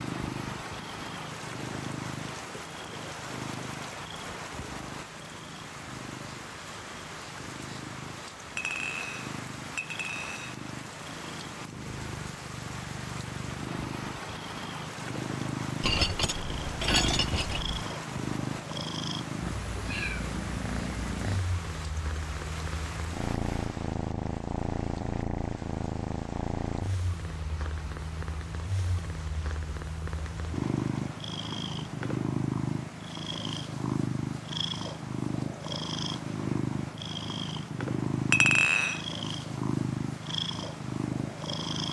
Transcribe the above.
(no speech)